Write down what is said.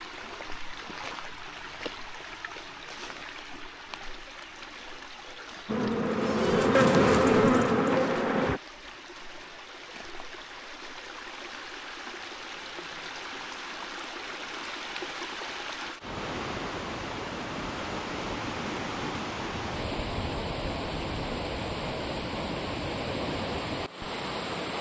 (no speech)